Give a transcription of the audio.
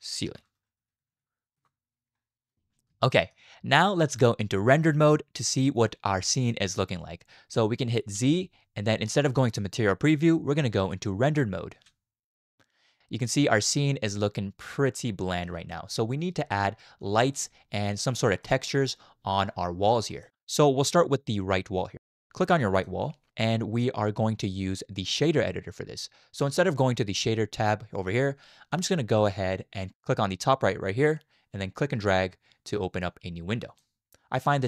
ceiling. Okay, now let's go into rendered mode to see what our scene is looking like. So we can hit Z, and then instead of going to material preview, we're going to go into rendered mode. You can see our scene is looking pretty bland right now. So we need to add lights and some sort of textures on our walls here. So we'll start with the right wall here. Click on your right wall, and we are going to use the shader editor for this. So instead of going to the shader tab over here, I'm just going to go ahead and click on the top right here, and then click and drag to open up a new window. I find this